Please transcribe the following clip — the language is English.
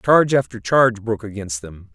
Charge after charge broke against them.